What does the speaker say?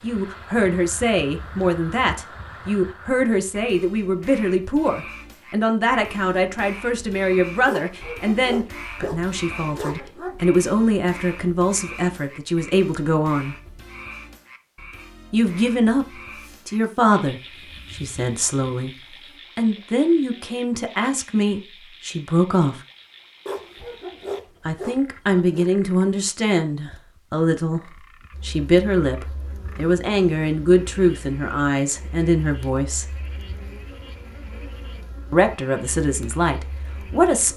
You heard her say, more than that, you heard her say that we were bitterly poor. And on that account I tried first to marry your brother, and then... But now she faltered, and it was only after a convulsive effort that she was able to go on. You've given up to your father, she said slowly. And then you came to ask me... She broke off. I think I'm beginning to understand, a little. She bit her lip. There was anger and good truth in her eyes and in her voice. Rector of the Citizens' Light, what a